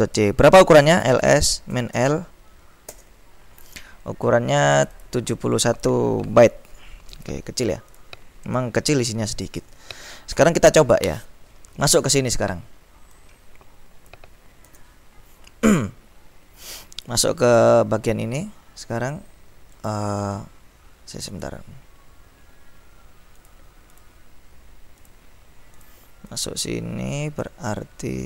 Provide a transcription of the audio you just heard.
C. Berapa ukurannya? ls min l ukurannya 71 byte. Oke, kecil ya. Memang kecil, isinya sedikit. Sekarang kita coba ya. Masuk ke sini sekarang. Masuk ke bagian ini sekarang. Sebentar. Masuk sini berarti